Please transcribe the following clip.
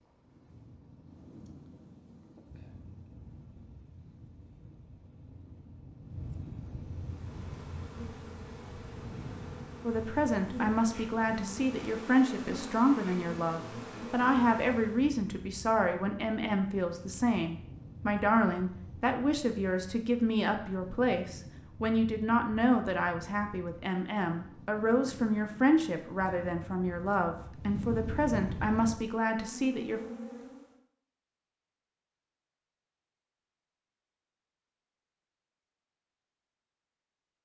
For the present, I must be glad to see that your friendship is stronger than your love, but I have every reason to be sorry when M M feels the same. My darling, that wish of yours to give me up your place, when you did not know that I was happy with M M, arose from your friendship rather than from your love, and for the present I must be glad to see that your